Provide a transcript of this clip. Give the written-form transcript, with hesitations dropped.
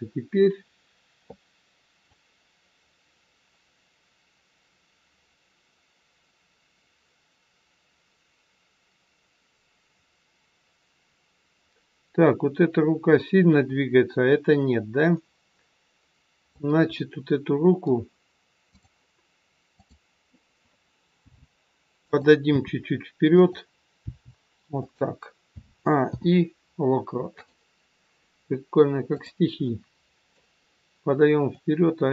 И теперь так, вот эта рука сильно двигается, а это нет, да? Значит, вот эту руку подадим чуть-чуть вперед. Вот так. И локоть. Прикольно, как стихи. Подаем вперед,